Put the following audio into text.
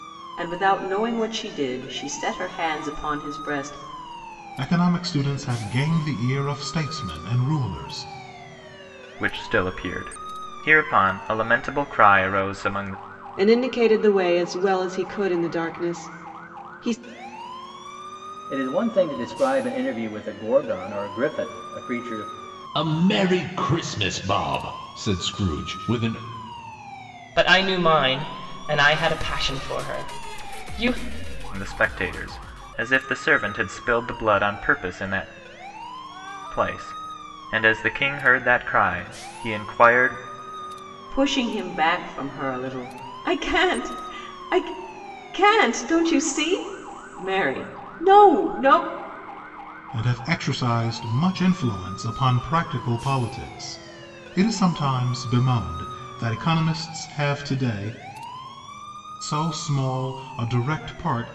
and without knowing what she did, she set her hands upon his breast. Economic students have gained the ear of statesmen and rulers, which still appeared. Hereupon a lamentable cry arose among them, and indicated the way as well as he could in the darkness. It is one thing to describe an interview with a gorgon or a griffin, a creature. A Merry Christmas, Bob, said Scrooge, with an... But I knew mine, and I had a passion for her. You... And the spectators, as if the servant had spilled the blood on purpose in that place. And as the king heard that cry, he inquired, pushing him back from her a little, I can't! Don't you see? Mary, no! And have exercised much influence upon practical politics. It is sometimes bemoaned that economists have today so small a direct part